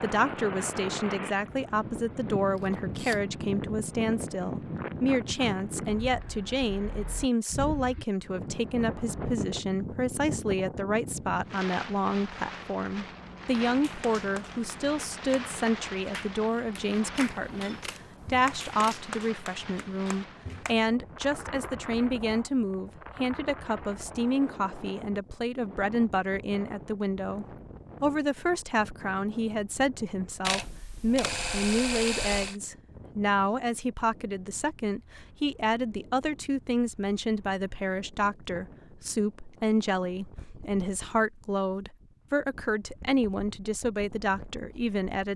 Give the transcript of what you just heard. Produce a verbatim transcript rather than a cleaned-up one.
The doctor was stationed exactly opposite the door when her carriage came to a standstill. Mere chance, and yet to Jane it seemed so like him to have taken up his position precisely at the right spot on that long platform. The young porter, who still stood sentry at the door of Jane's compartment, dashed off to the refreshment room, and, just as the train began to move, handed a cup of steaming coffee and a plate of bread and butter in at the window. Over the first half-crown he had said to himself, milk and new-laid eggs. Now, as he pocketed the second, he added the other two things mentioned by the parish doctor, soup and jelly, and his heart glowed. Never occurred to anyone to disobey the doctor, even at a